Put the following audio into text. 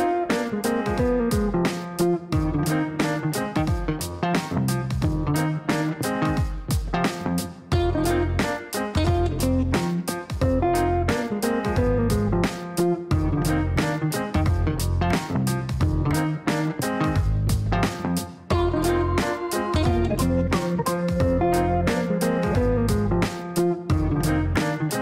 (no speech)